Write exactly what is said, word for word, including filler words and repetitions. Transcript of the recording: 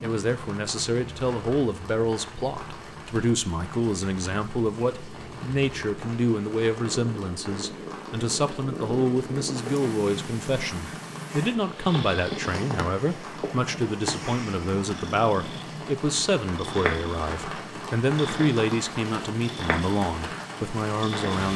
It was therefore necessary to tell the whole of Beryl's plot, to produce Michael as an example of what nature can do in the way of resemblances, and to supplement the whole with Missus Gilroy's confession. They did not come by that train, however, much to the disappointment of those at the Bower. It was seven before they arrived, and then the three ladies came out to meet them on the lawn, with my arms around